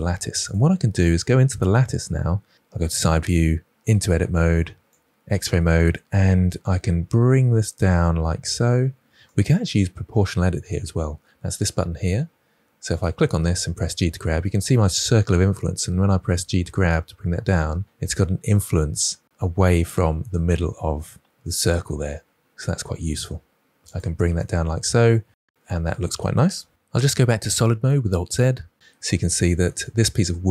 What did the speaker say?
lattice. And what I can do is go into the lattice now. I'll go to side view, into edit mode, X-ray mode, and I can bring this down like so. We can actually use proportional edit here as well. That's this button here. So if I click on this and press G to grab, you can see my circle of influence. And when I press G to grab to bring that down, it's got an influence away from the middle of the circle there. So that's quite useful. I can bring that down like so, and that looks quite nice. I'll just go back to solid mode with Alt Z. So you can see that this piece of wood